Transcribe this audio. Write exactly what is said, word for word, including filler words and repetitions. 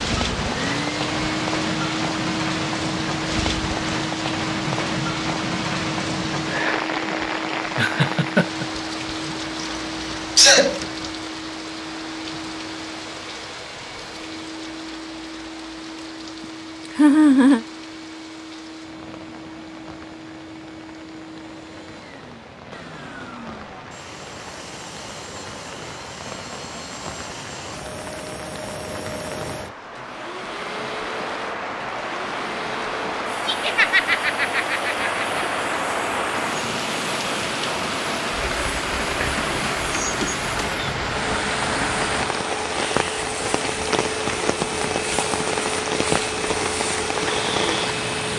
(no speech)